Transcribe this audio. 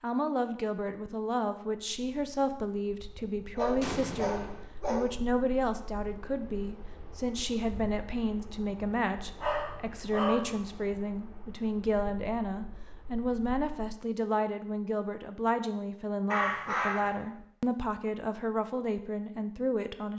Alma loved Gilbert with a love which she herself believed to be purely sisterly, and which nobody else doubted could be, since she had been at pains to make a match (Exeter matron's phrasing) between Gil and Anna, and was manifestly delighted when Gilbert obligingly fell in love with the latter. The pocket of her ruffled apron and threw it on a